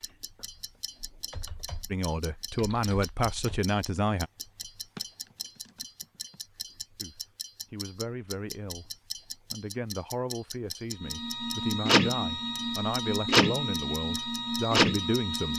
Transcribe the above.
order to a man who had passed such a night as I had. He was very, very ill, and again the horrible fear seized me that he might die, and I'd be left alone in the world, die to be doing something.